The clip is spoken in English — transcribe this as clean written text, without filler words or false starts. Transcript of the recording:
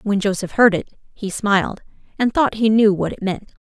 When Joseph heard it, he smiled and thought he knew what it meant.